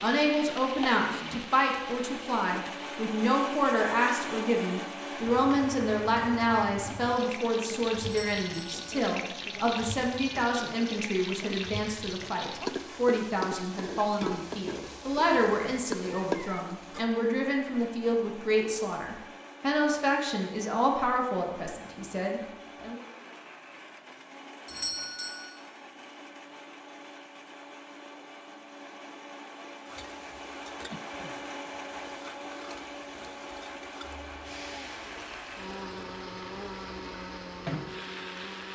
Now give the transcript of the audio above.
Unable to open out, to fight or to fly, with no quarter asked or given, the Romans and their Latin allies fell before the swords of their enemies, till, of the 70,000 infantry which had advanced to the fight, 40,000 had fallen on the field. The latter were instantly overthrown, and were driven from the field with great slaughter. "Hanno's faction is all powerful at present," he said,